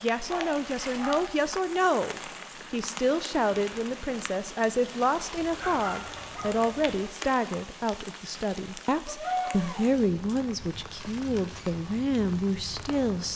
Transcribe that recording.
Yes or no, yes or no, yes or no, he still shouted when the princess, as if lost in a fog, had already staggered out of the study. Perhaps the very ones which killed the lamb were still